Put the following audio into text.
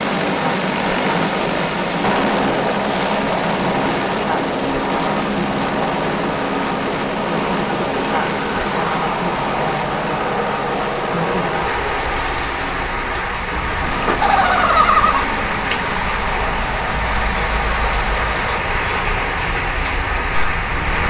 (no speech)